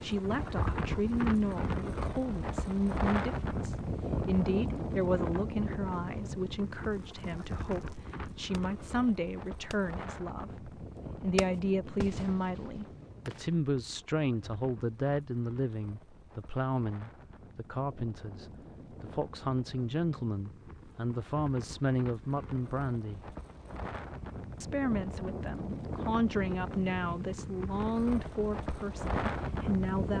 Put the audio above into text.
She left off treating the gnome with coldness and indifference. Indeed, there was a look in her eyes which encouraged him to hope that she might some day return his love, and the idea pleased him mightily. The timbers strained to hold the dead and the living, the ploughmen, the carpenters, the fox-hunting gentlemen, and the farmers smelling of mutton brandy. Experiments with them, conjuring up now this longed-for person, and now that.